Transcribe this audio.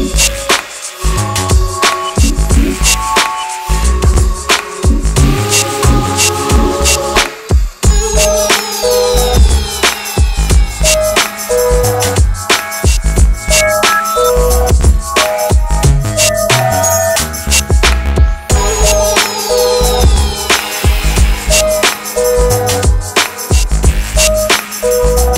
(no speech)